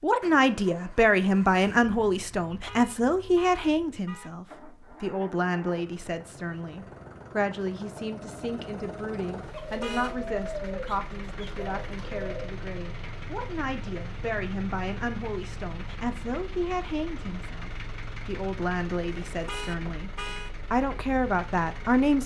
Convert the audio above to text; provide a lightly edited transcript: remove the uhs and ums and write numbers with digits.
What an idea! Bury him by an unholy stone, as though he had hanged himself, the old landlady said sternly. Gradually he seemed to sink into brooding, and did not resist when the coffin was lifted up and carried to the grave. What an idea! Bury him by an unholy stone, as though he had hanged himself, the old landlady said sternly. I don't care about that. Our name's